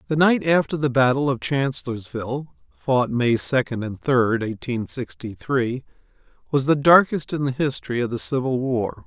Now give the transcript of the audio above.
The night after the Battle of Chancellorsville, fought May 2nd and 3rd, 1863, was the darkest in the history of the Civil War.